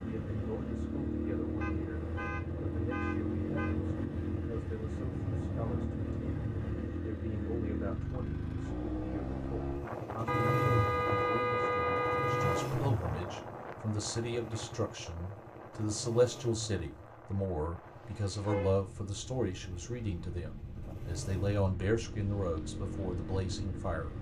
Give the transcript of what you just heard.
We had been going to school together one year, but the next year we had no school because there were so few scholars to attend, there being only about 20 in the school the year before. Christian's pilgrimage from the city of destruction to the celestial city, the more because of her love for the story she was reading to them as they lay on bearskin rugs before the blazing fire.